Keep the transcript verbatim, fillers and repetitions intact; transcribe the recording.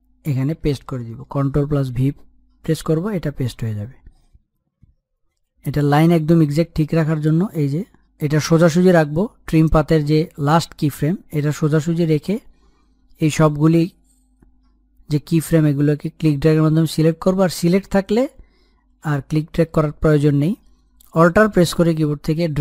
এখানে পেস্ট করে দিব, কন্ট্রোল প্লাস ভি প্রেস করব, এটা পেস্ট হয়ে যাবে। এটা লাইন একদম এক্সাক্ট ঠিক রাখার জন্য এই যে এটা সোজাসুজি রাখবো, ট্রিম পাথের যে লাস্ট কি ফ্রেম এটা সোজাসুজি রেখে এই সবগুলি যে কি ফ্রেম এগুলোকে ক্লিক ড্র্যাগের মাধ্যমে সিলেক্ট করব। আর সিলেক্ট থাকলে আর ক্লিক ড্র্যাগ করার প্রয়োজন নেই, অল্টার প্রেস করে কিবোর্ড থেকে